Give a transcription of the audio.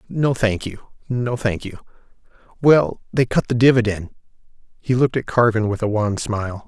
No, thank you. No, thank you. Well, they cut the dividend. He looked at Carvin with a wan smile.